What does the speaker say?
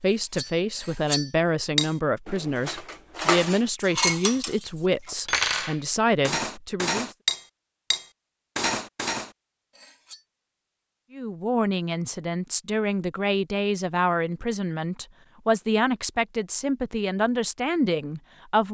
Face to face with an embarrassing number of prisoners, the administration used its wits and decided to reduce few warning incidents during the grey days of our imprisonment was the unexpected sympathy and understanding of